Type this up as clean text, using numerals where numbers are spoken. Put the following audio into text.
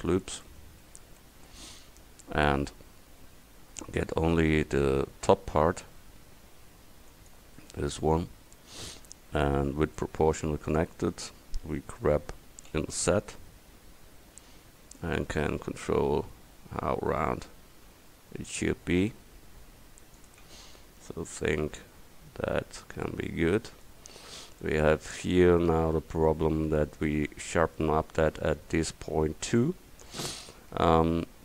loops and get only the top part, this one, and with proportional connected we grab in set and can control how round it should be. So think that can be good. We have here now the problem that we sharpen up that at this point too.